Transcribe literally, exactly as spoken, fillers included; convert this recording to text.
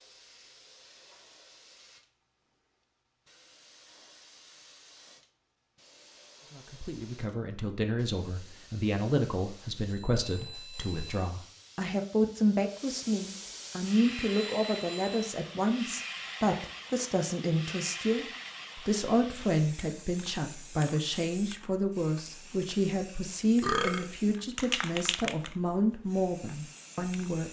Do not completely recover until dinner is over and the analytical has been requested to withdraw. I have brought them back with me. I need to look over the letters at once, but this doesn't interest you. This old friend had been shocked by the change for the worse, which he had perceived in the fugitive master of Mount Morven. One word.